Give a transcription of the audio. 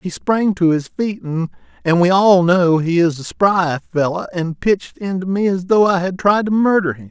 He sprang to his feet, and we all know he is a spry fella, and pitched into me as though I had tried to murder him.